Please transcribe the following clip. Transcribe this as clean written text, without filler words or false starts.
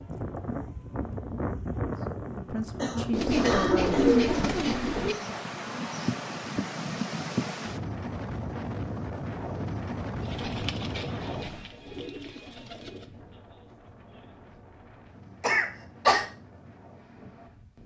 Principal Chiefs Road.